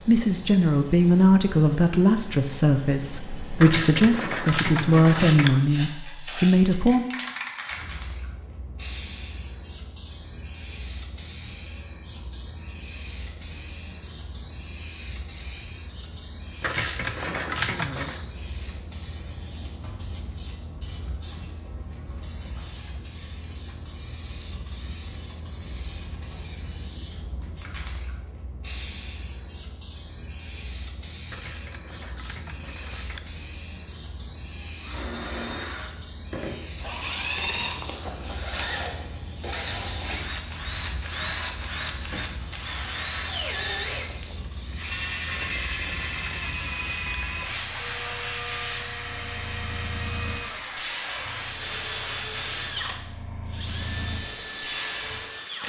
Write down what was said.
Mrs. General being an article of that lustrous surface which suggests that it is worth any money, he made a form.